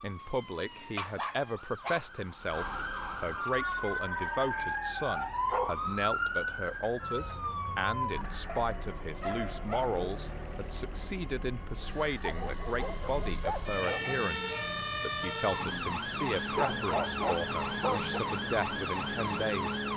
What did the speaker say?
in public he had ever professed himself her grateful and devoted son, had knelt at her altars, and, in spite of his loose morals, had succeeded in persuading the great body of her adherents that he felt a sincere preference for her, and suffered death within 10 days.